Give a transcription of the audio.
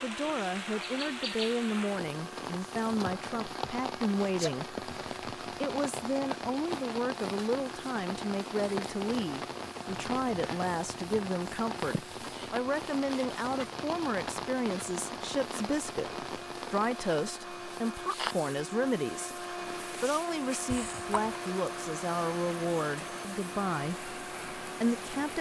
Fedora had entered the day in the morning and found my trunk packed and waiting. It was then only the work of a little time to make ready to leave. We tried at last to give them comfort by recommending out of former experiences ship's biscuit, dry toast, and popcorn as remedies, but only received black looks as our reward, goodbye, and the captain